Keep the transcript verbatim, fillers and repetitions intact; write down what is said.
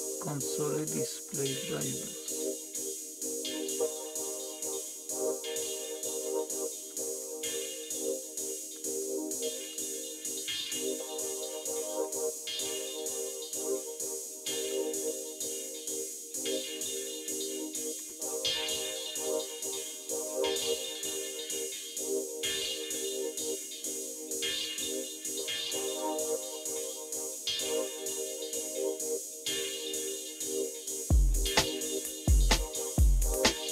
console display drivers.